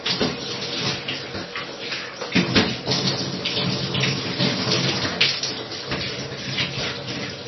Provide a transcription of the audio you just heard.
(no speech)